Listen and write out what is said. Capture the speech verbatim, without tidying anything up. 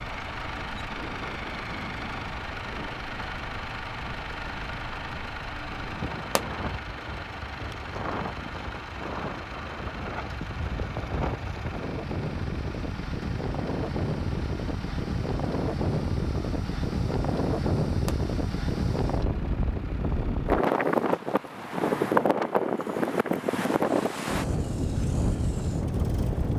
(no speech)